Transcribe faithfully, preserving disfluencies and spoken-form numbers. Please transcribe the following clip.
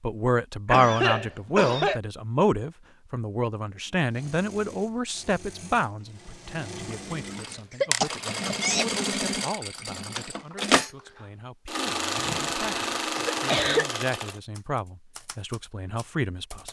But were it to borrow an object of will, that is, a motive, from the world of understanding, then it would overstep its bounds and pretend to be acquainted with something of which it would overstep all its bounds if it undertook to explain how pure is practical. It's exactly the same problem as to explain how freedom is possible.